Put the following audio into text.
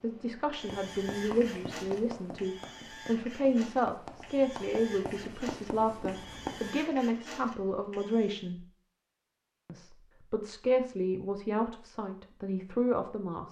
The discussion had been religiously listened to, and Fouquet himself, scarcely able to suppress his laughter, had given an example of moderation. But scarcely was he out of sight than he threw off the mask.